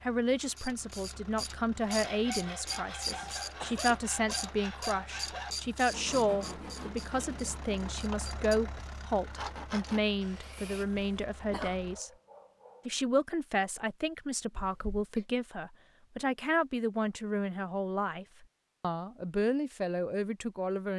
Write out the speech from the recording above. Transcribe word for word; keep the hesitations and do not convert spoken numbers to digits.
Her religious principles did not come to her aid in this crisis. She felt a sense of being crushed. She felt sure that because of this thing she must go halt and maimed for the remainder of her days. If she will confess, I think Mister Parker will forgive her, but I cannot be the one to ruin her whole life. Ah, a burly fellow overtook Oliver